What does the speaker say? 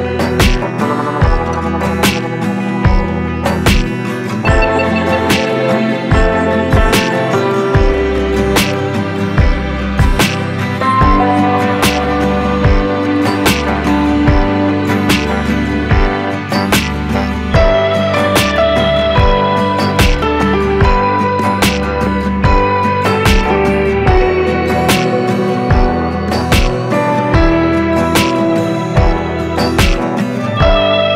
(no speech)